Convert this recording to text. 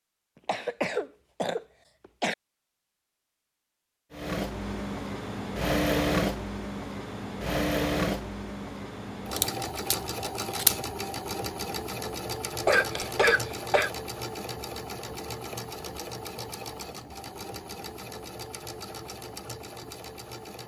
(no speech)